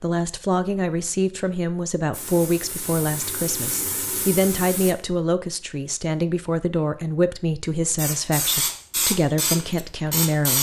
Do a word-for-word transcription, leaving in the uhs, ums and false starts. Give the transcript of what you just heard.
The last flogging I received from him was about four weeks before last Christmas. He then tied me up to a locust tree standing before the door and whipped me to his satisfaction, together from Kent County, Maryland.